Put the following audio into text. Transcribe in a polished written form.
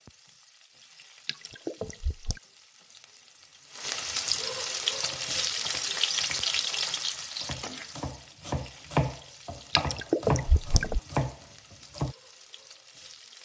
(no speech)